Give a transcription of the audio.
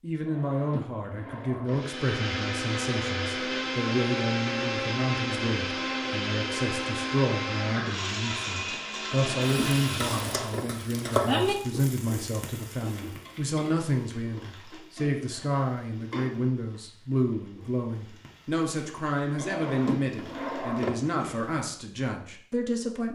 Even in my own heart I could give no expression to my sensations. They weighed on me with the mountain's weight, and their excess destroyed my agony and instinct. Thus I remained bound while entering the house, presented myself to the family. We saw nothing as we entered, save the sky and the great windows, blue and glowing. No such crime has ever been committed, and it is not for us to judge. Their disappointment